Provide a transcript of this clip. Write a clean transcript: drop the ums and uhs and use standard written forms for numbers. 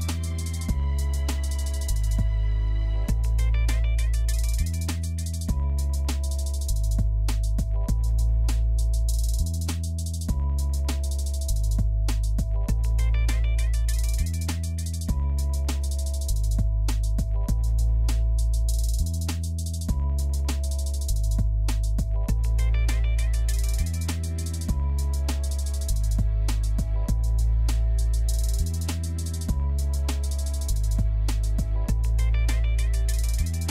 (no speech)